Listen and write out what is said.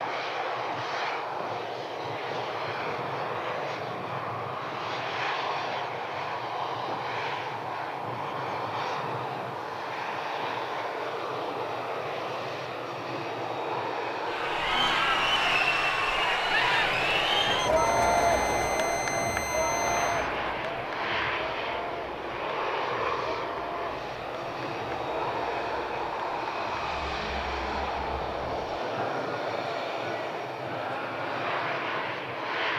(no speech)